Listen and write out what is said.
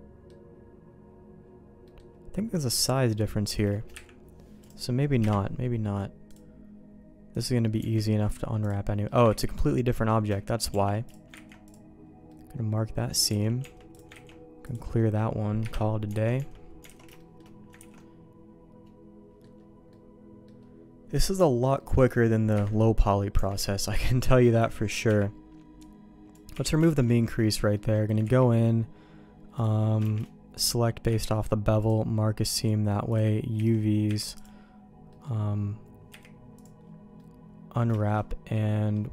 I think there's a size difference here. So maybe not, maybe not. This is going to be easy enough to unwrap anyway. Oh, it's a completely different object, that's why. Gonna mark that seam. Can clear that one, call it a day. This is a lot quicker than the low poly process, I can tell you that for sure. Let's remove the mean crease right there. Gonna go in, select based off the bevel, mark a seam that way, UVs, unwrap, and